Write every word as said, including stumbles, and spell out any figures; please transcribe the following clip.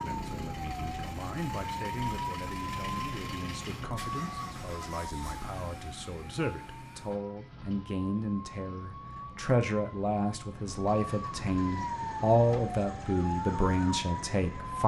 So let me ease your mind by stating that whatever you tell me will be in strict confidence as far as lies in my power to so observe it. Told and gained in terror, treasure at last with his life obtained, all of that booty the brain shall take.